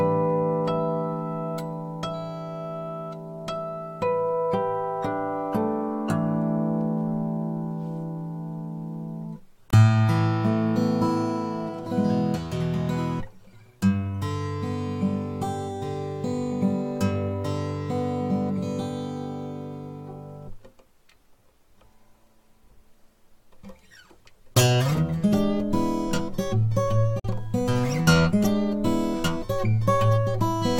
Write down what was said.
(no speech)